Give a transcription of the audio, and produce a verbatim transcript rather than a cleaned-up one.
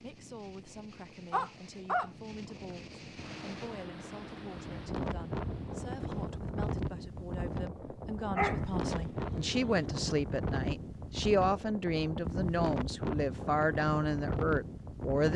Mix all with some cracker meal until you can form into balls, and boil in salted water until done. Serve hot with melted butter poured over them, and garnish with parsley. When she went to sleep at night, she often dreamed of the gnomes who lived far down in the earth, or